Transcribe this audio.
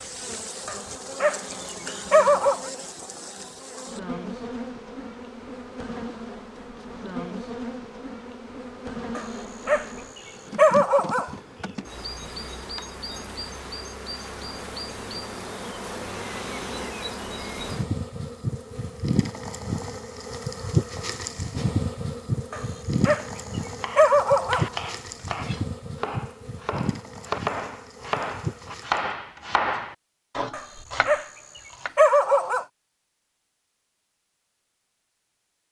(no speech)